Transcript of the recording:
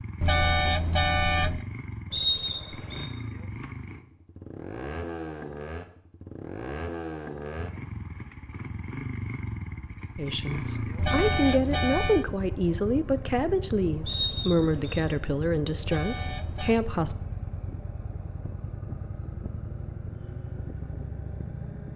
Patience. I can get at nothing quite easily but cabbage leaves, murmured the caterpillar in distress. Camp